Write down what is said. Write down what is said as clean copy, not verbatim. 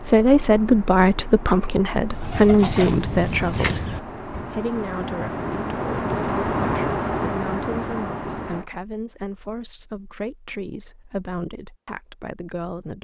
So they said goodbye to the Pumpkinhead and resumed their travels, heading now directly toward the south country, where mountains and rocks and caverns and forests of great trees abounded, attacked by the girl and the